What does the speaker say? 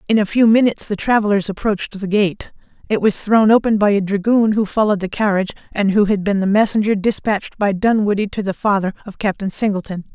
In a few minutes the travelers approached the gate. It was thrown open by a dragoon who followed the carriage and who had been the messenger dispatched by Dunwoodie to the father of Captain Singleton.